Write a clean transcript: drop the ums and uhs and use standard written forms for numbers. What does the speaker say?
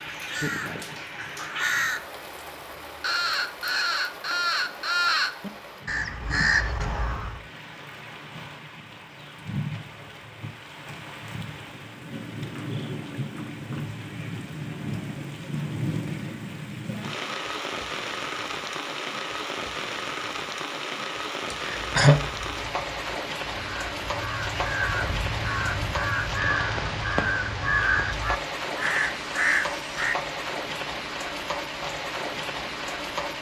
(no speech)